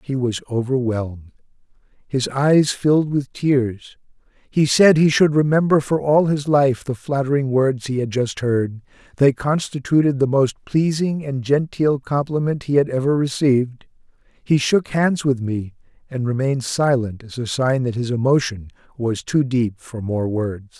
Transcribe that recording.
He was overwhelmed. His eyes filled with tears. He said he should remember for all his life the flattering words he had just heard. They constituted the most pleasing and genteel compliment he had ever received. He shook hands with me and remained silent as a sign that his emotion was too deep for more words.